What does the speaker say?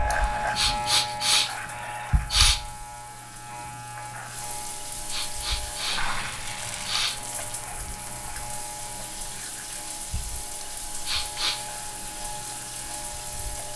(no speech)